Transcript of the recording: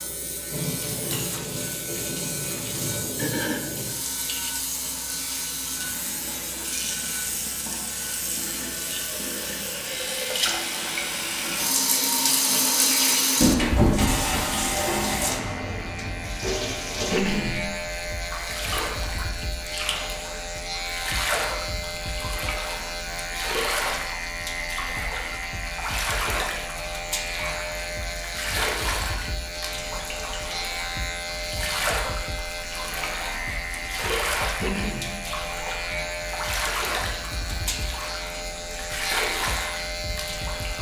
(no speech)